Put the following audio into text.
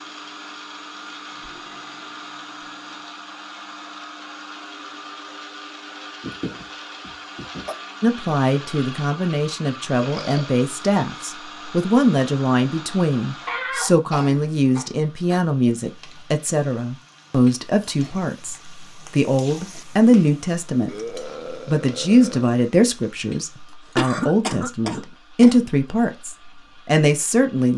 Applied to the combination of treble and bass staffs, with one ledger line between, so commonly used in piano music, etc. Composed of two parts, the Old and the New Testament. But the Jews divided their scriptures, our Old Testament, into 3 parts, and they certainly